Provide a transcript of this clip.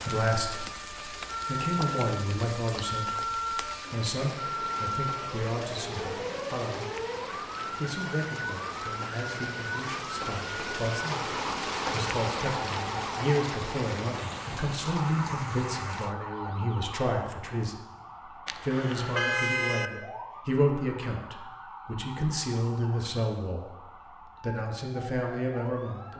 At last, there came a morning when my father said, "My son, I think we ought to see Harlan." He soon recognized him as the English scholar, Watson. His false testimony, years before in London, had come so near convincing Darnay when he was tried for treason. Filling his mind with anger, he wrote the account, which he concealed in the cell wall, denouncing the family of Evermond